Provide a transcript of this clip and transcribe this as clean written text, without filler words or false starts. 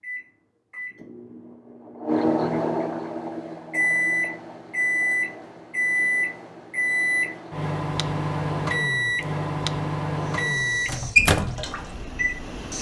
(no speech)